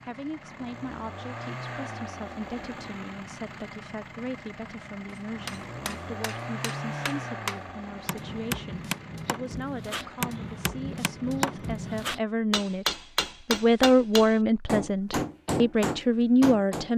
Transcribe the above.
Having explained my object, he expressed himself indebted to me and said that he felt greatly better from the immersion, afterward conversing sensibly upon our situation. It was now a dead calm with the sea as smooth as I have ever known it, the weather warm and pleasant. Daybreak to renew our attempt